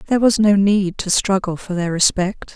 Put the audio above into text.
There was no need to struggle for their respect.